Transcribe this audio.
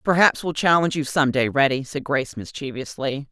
"Perhaps we'll challenge you someday, Reddy," said Grace mischievously.